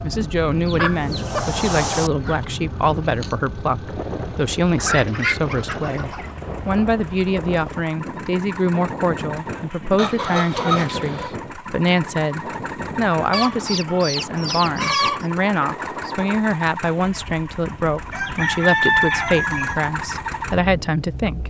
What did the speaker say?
Mrs. Joe knew what he meant, but she liked her little black sheep all the better for her pluck, though she only said in her soberest way. Won by the beauty of the offering, Daisy grew more cordial and proposed retiring to the nursery, but Nan said, "No, I want to see the boys and the barn," and ran off, swinging her hat by one string till it broke when she left it to its fate in the grass. That I had time to think.